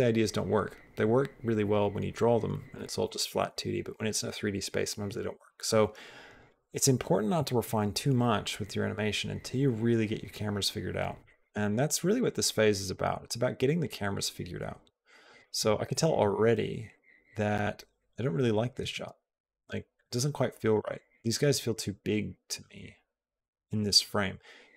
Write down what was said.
ideas don't work. They work really well when you draw them and it's all just flat 2D, but when it's in a 3D space, sometimes they don't work. So it's important not to refine too much with your animation until you really get your cameras figured out. And that's really what this phase is about. It's about getting the cameras figured out. So I can tell already that I don't really like this shot. Like, it doesn't quite feel right. These guys feel too big to me in this frame.